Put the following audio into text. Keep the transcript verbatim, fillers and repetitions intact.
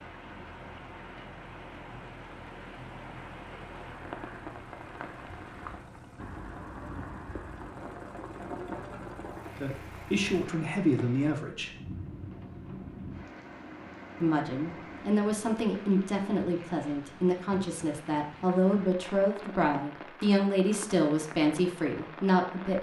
Is shorter and heavier than the average. Mudgeon, and there was something indefinitely pleasant in the consciousness that, although a betrothed bride, the young lady still was fancy-free, not a bit